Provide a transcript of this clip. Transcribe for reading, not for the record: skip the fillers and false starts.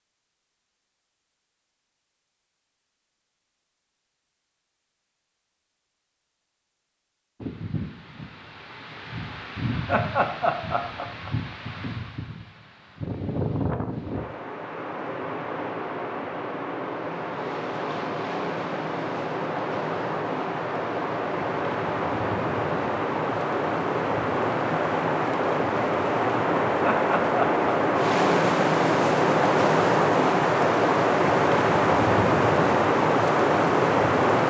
(no speech)